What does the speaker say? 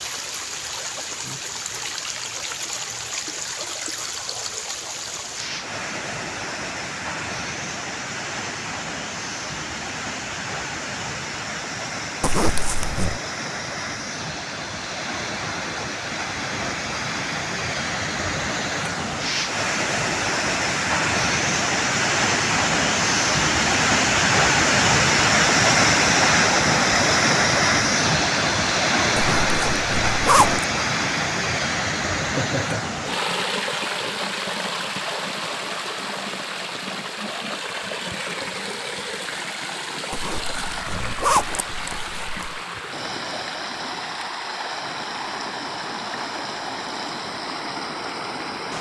(no speech)